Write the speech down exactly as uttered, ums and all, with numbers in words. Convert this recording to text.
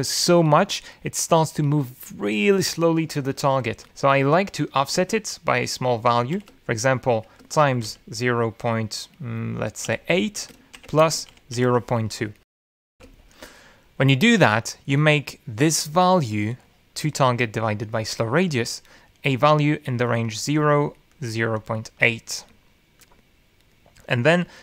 so much, it starts to move really slowly to the target. So I like to offset it by a small value. For example, times zero point, um, let's say eight plus zero point two. When you do that, you make this value, to target divided by slow radius, a value in the range zero, zero point eight. And then